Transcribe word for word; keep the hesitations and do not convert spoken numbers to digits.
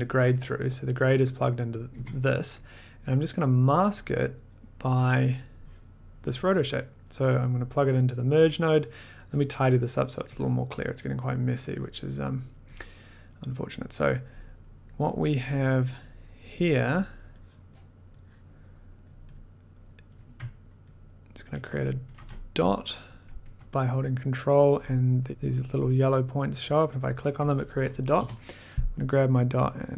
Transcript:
the grade through. So the grade is plugged into this, and I'm just going to mask it by this roto shape. So I'm going to plug it into the merge node. Let me tidy this up so it's a little more clear. It's getting quite messy, which is um, unfortunate. So what we have here, it's going to create a dot by holding control, and these little yellow points show up. If I click on them, it creates a dot. I'm going to grab my dot and